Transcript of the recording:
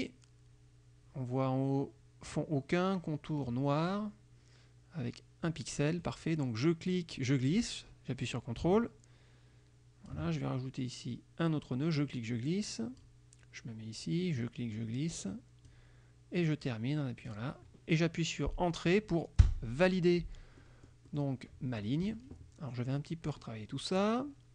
On voit en haut, fond aucun, contour noir, avec un pixel, parfait. Donc je clique, je glisse, j'appuie sur CTRL. Voilà, je vais rajouter ici un autre nœud, je clique, je glisse. Je me mets ici, je clique, je glisse. Et je termine en appuyant là. Et j'appuie sur Entrée pour valider donc ma ligne. Alors je vais un petit peu retravailler tout ça.